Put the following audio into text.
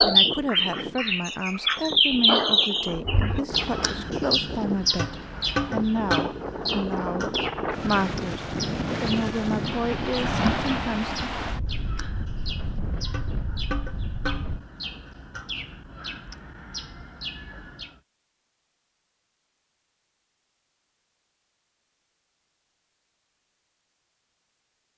and I could have had Fred in my arms every minute of the day, and his cot was close by my bed. And now, Margaret, I don't know where my boy is, and sometimes